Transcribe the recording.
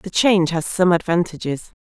The change has some advantages.